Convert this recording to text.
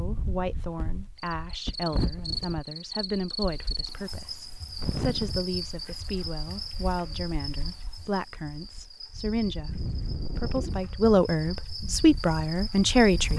Whitethorn, ash, elder, and some others have been employed for this purpose, such as the leaves of the speedwell, wild germander, blackcurrants, syringa, purple-spiked willow herb, sweetbriar, and cherry tree.